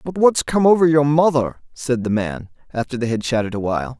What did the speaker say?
"But what's come over your mother?" said the man, after they had chatted a while.